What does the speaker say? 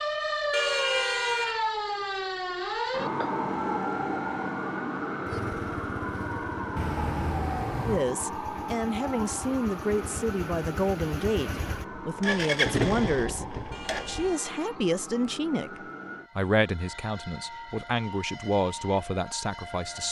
And having seen the great city by the Golden Gate, with many of its wonders, she is happiest in Chinook. I read in his countenance what anguish it was to offer that sacrifice to